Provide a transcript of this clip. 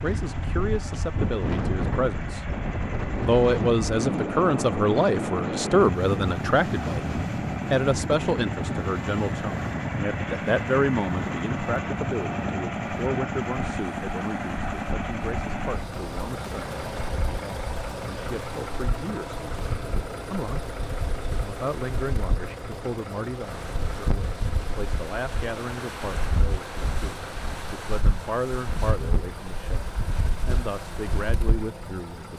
raises curious susceptibility to his presence, though it was as if the currents of her life were disturbed rather than attracted by him, added a special interest to her general charm. Yet at that very moment, the impracticability to which the poor winter-worn suit had been reduced was touching Grace's heart to a warm extent, and she had felt for years. Come on. Without lingering longer, she took hold of Marty's arm and placed the last gatherings of parts filled with the suit, which led them farther and farther away from the shed, and thus they gradually withdrew as the